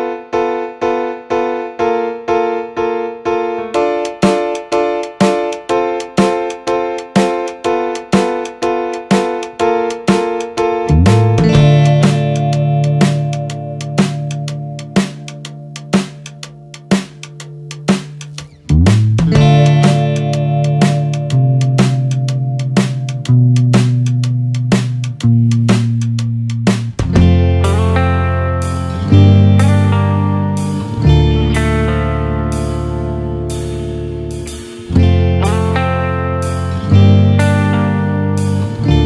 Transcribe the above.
(no speech)